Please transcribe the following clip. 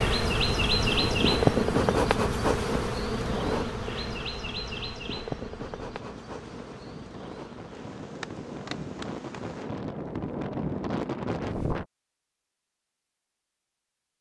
(no speech)